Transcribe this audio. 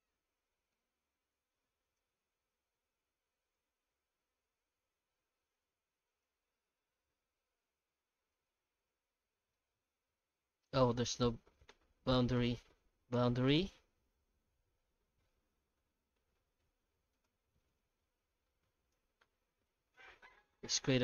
Oh, there's no boundary. Boundary. Let's create